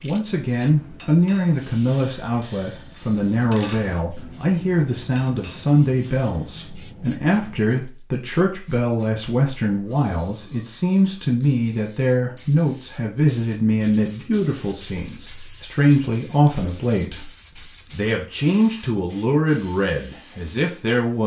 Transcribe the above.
Once again, on nearing the Camillus outlet from the narrow vale, I hear the sound of Sunday bells, and after the church bell-less western wilds, it seems to me that their notes have visited me amid beautiful scenes, strangely often of late. They have changed to a lurid red, as if there was